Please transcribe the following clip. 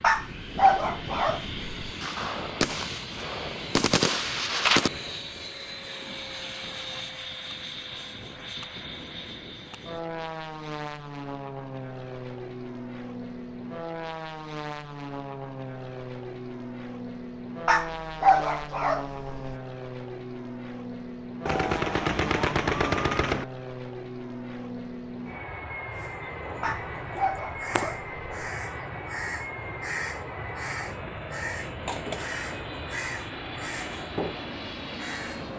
(no speech)